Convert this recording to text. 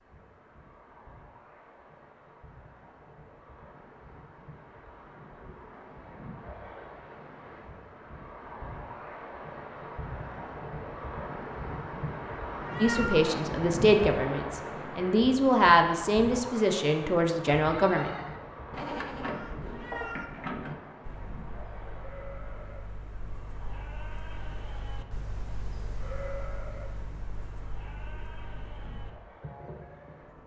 Usurpations of the state governments, and these will have the same disposition towards the general government.